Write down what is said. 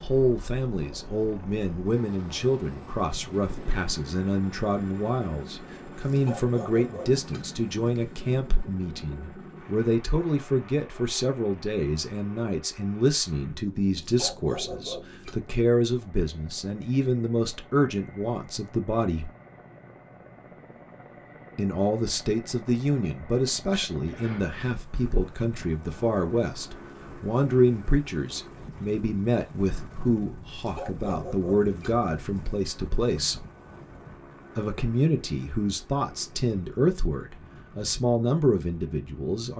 Whole families, old men, women, and children, cross rough passes and untrodden wilds, coming from a great distance to join a camp meeting, where they totally forget for several days and nights in listening to these discourses, the cares of business, and even the most urgent wants of the body. In all the states of the Union, but especially in the half-peopled country of the far West, wandering preachers may be met with who hawk about the Word of God from place to place. Of a community whose thoughts tend earthward, a small number of individuals